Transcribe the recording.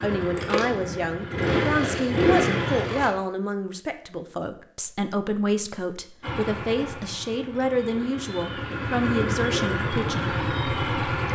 Only when I was young, Vronsky wasn't thought well on among respectable folks. An open waistcoat, with a face a shade redder than usual from the exertion of the kitchen.